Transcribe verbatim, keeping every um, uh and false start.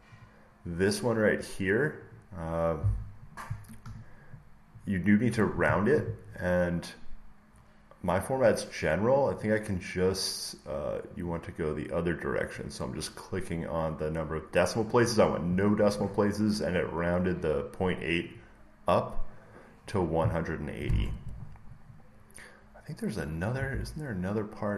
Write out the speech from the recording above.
This one right here, uh, you do need to round it, and my format's general. I think I can just, uh, you want to go the other direction. So I'm just clicking on the number of decimal places. I want no decimal places, and it rounded the zero point eight up to one hundred eighty. I think there's another, isn't there another part?